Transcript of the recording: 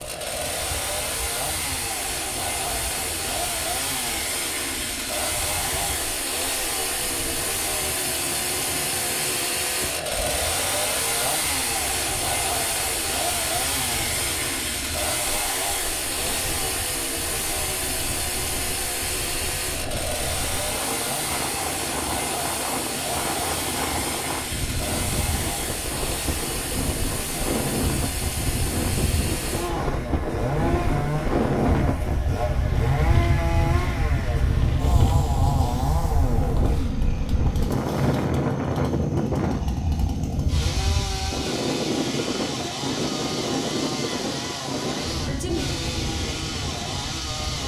(no speech)